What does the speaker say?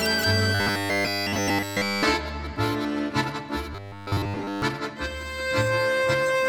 (no speech)